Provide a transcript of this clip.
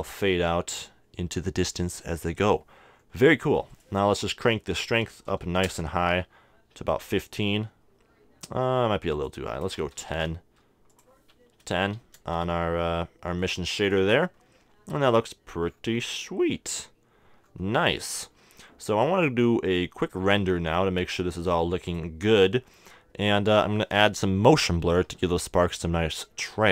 fade out into the distance as they go. Very cool. Now let's just crank the strength up nice and high to about 15. Might be a little too high. Let's go 10. 10 on our mission shader there. And that looks pretty sweet. Nice. So I want to do a quick render now to make sure this is all looking good. And I'm going to add some motion blur to give those sparks some nice trail.